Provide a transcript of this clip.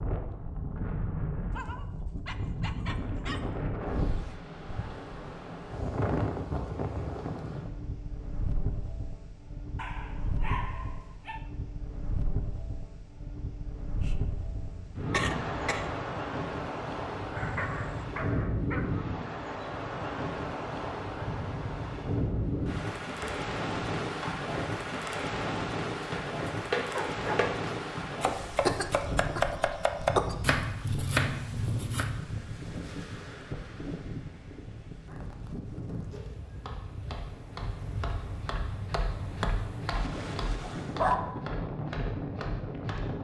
(no speech)